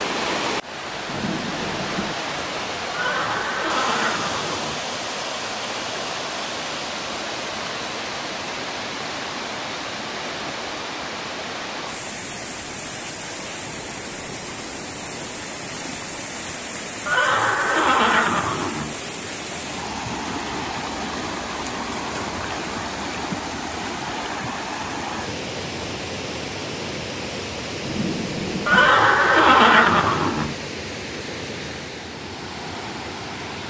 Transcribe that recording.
(no speech)